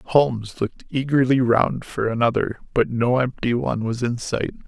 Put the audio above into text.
Holmes looked eagerly round for another, but no empty one was in sight.